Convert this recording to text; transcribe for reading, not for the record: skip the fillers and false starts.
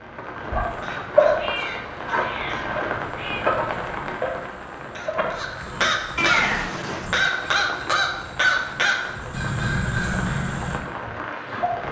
(no speech)